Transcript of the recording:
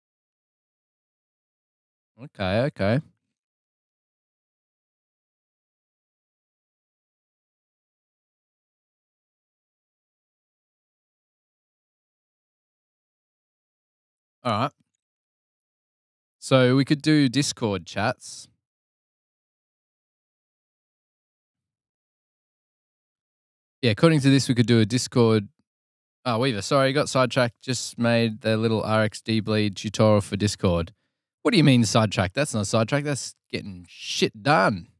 Okay, okay. All right. So we could do Discord chats. Yeah, according to this, we could do a Discord. Oh, Weaver, sorry, got sidetracked. Just made the little RxD bleed tutorial for Discord. What do you mean sidetracked? That's not sidetracked. That's getting shit done.